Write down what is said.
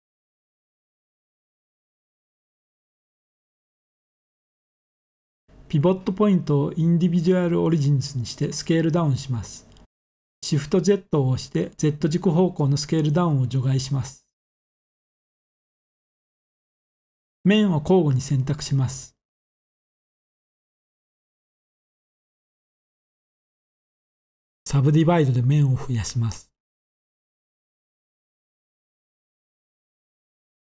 ピボットポイントをインディビジュアルオリジンズにしてスケールダウンします。シフト Z を押して Z 軸方向のスケールダウンを除外します。面を交互に選択します。サブディバイドで面を増やします。